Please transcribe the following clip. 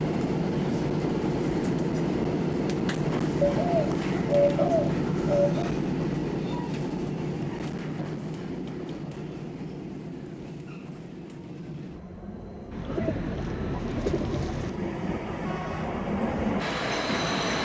(no speech)